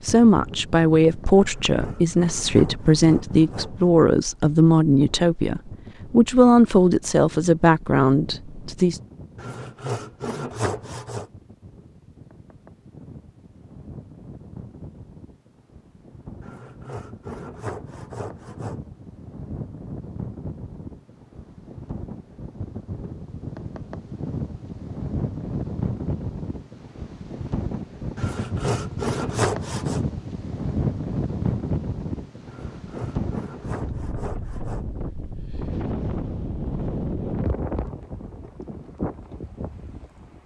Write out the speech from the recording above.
So much by way of portraiture is necessary to present the explorers of the modern utopia, which will unfold itself as a background to these